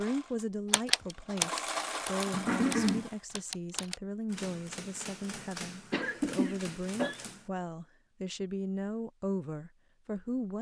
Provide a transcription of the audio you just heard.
Brink was a delightful place, full of all the sweet ecstasies and thrilling joys of the seventh heaven. Over the brink, well, there should be no over, for who was